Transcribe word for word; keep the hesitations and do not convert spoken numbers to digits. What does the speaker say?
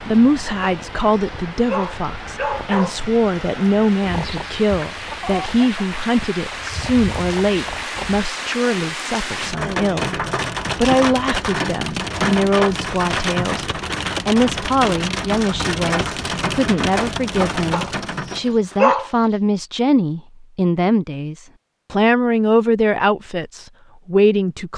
The Moosehides called it the devil fox, and swore that no man could kill, that he who hunted it soon or late must surely suffer some ill. But I laughed at them and their old squaw tales, and Miss Polly, young as she was, couldn't never forgive them. She was that fond of Miss Jenny in them days. Clamoring over their outfits, waiting to